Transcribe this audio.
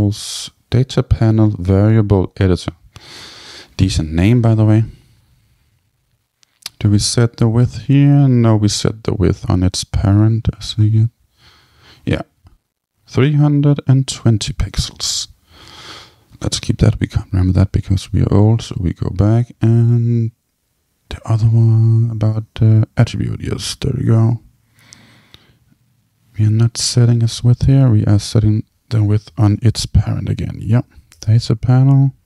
Data panel variable editor. Decent name, by the way. Do we set the width here? No, we set the width on its parent. Yeah, 320 pixels. Let's keep that. We can't remember that because we are old, so we go back. And the other one about attribute. Yes, there we go. We are not setting its width here. We are setting the width on its parent again. Yep. Data panel.